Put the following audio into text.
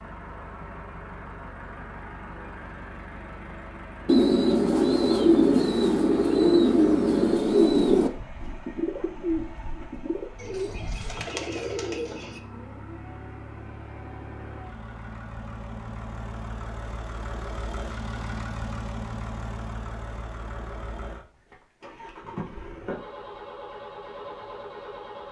(no speech)